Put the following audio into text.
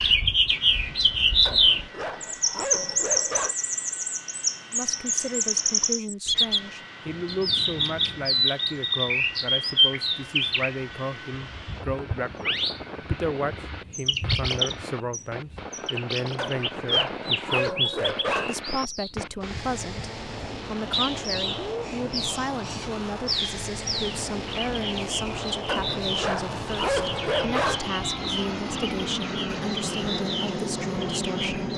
Must consider those conclusions strange. He looks so much like Blacky the Crow that I suppose this is why they call him Crow Blackbird. Peter watched him thunder several times and then ventured to show himself. This prospect is too unpleasant. On the contrary, he will be silent until another physicist proves some error in the assumptions or calculations of the first. The next task is the investigation and the understanding of this dream distortion.